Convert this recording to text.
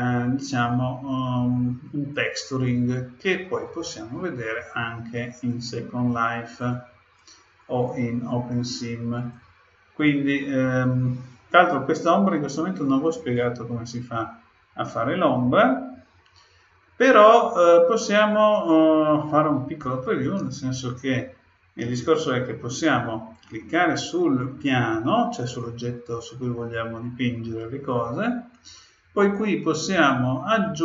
un texturing che poi possiamo vedere anche in Second Life o in OpenSim. Quindi tra l'altro questa ombra in questo momento non vi ho spiegato come si fa a fare l'ombra, però possiamo fare un piccolo preview, nel senso che il discorso è che possiamo cliccare sul piano, cioè sull'oggetto su cui vogliamo dipingere le cose, poi qui possiamo aggiungere